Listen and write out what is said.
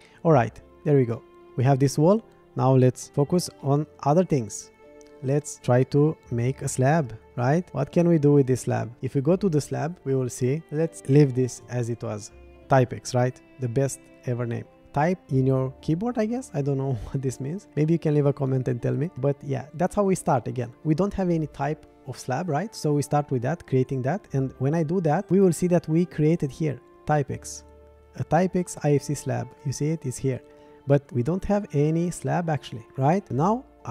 All right, there we go. We have this wall. Now let's focus on other things. Let's try to make a slab, right? What can we do with this slab? If we go to the slab, we will see, let's leave this as it was. Type X, right? The best ever name. Type in your keyboard, I guess. I don't know what this means. Maybe you can leave a comment and tell me. But yeah, that's how we start again. We don't have any type of slab, right? So we start with that, creating that. And when I do that, we will see that we created here, Type X. A Type X IFC slab. You see it is here. But we don't have any slab actually, right? Now